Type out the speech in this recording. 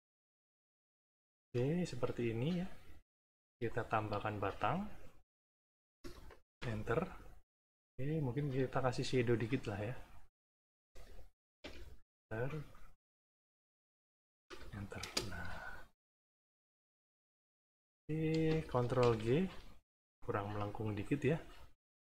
Oke, seperti ini ya. Kita tambahkan batang, enter. Oke, mungkin kita kasih shadow dikit lah ya. Enter. Nah, oke, Ctrl G, kurang melengkung dikit ya.